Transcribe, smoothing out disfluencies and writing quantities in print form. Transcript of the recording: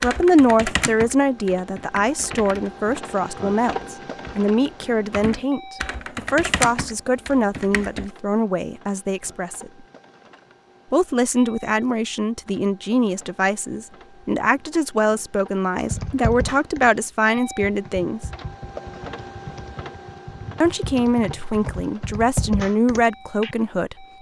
Up in the north, there is an idea that the ice stored in the first frost will melt, and the meat cured then taint. The first frost is good for nothing but to be thrown away, as they express it. Both listened with admiration to the ingenious devices, and acted as well as spoken lies that were talked about as fine and spirited things. Down she came in a twinkling, dressed in her new red cloak and hood,